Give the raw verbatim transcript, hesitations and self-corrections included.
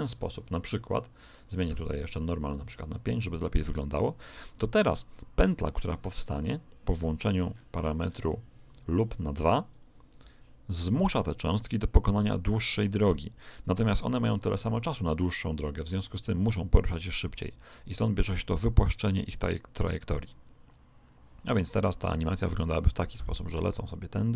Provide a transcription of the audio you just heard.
ten sposób, na przykład, zmienię tutaj jeszcze normal na przykład na pięć, żeby lepiej wyglądało, to teraz pętla, która powstanie po włączeniu parametru lub na dwa, zmusza te cząstki do pokonania dłuższej drogi. Natomiast one mają tyle samo czasu na dłuższą drogę, w związku z tym muszą poruszać się szybciej. I stąd bierze się to wypłaszczenie ich trajektorii. A więc teraz ta animacja wyglądałaby w taki sposób, że lecą sobie tędy,